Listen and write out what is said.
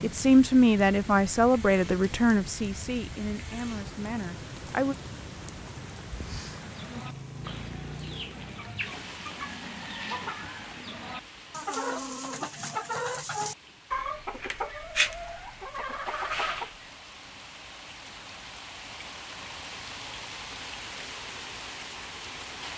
It seemed to me that if I celebrated the return of CC in an amorous manner, I would...